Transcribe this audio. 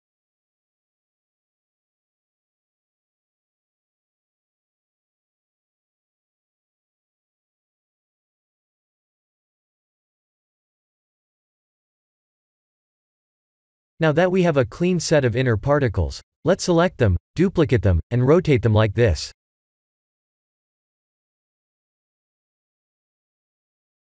Now that we have a clean set of inner particles, let's select them, duplicate them, and rotate them like this.